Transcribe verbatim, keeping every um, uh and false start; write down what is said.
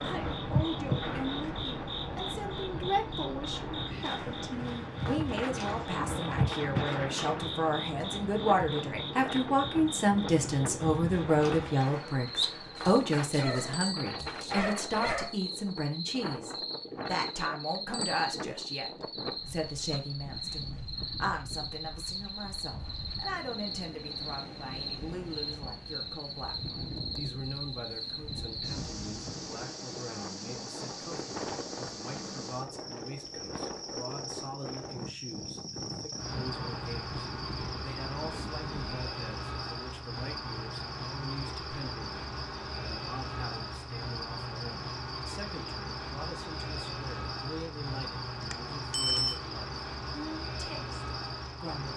Hi, audio and Mickey, and something dreadful wish would happen to me. We may as well pass the night here where there is shelter for our heads and good water to drink. After walking some distance over the road of yellow bricks, Ojo said he was hungry and would stop to eat some bread and cheese. That time won't come to us just yet, said the Shaggy Man sternly. I'm something of a singer myself, and I don't intend to be throttled by any Lulus like your cold black one. These were known by their coats and pantaloons of black or brown, made to sit comfortably, with white cravats and waistcoats, broad, solid-looking shoes, and thick hose or gaiters. They had all slightly bald heads, for which the right ears, all used to pendulum them, had an odd habit of standing off the rim. The second turn brought us into a square, brilliantly lighted, and overflowing with light. Taste, grumbled